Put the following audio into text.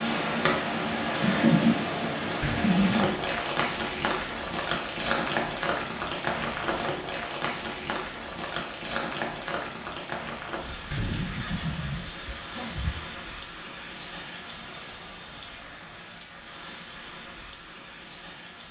(no speech)